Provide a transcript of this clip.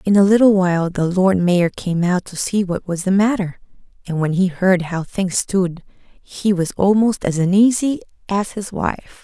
In a little while, the Lord Mayor came out to see what was the matter, and when he heard how things stood, he was almost as uneasy as his wife.